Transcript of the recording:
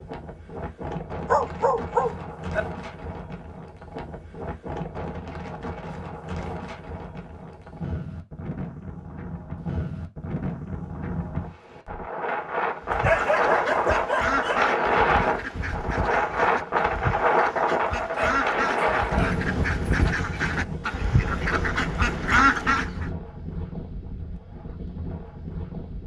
(no speech)